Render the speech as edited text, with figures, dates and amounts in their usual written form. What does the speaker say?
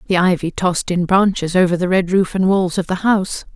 The ivy tossed in branches over the red roof and walls of the house.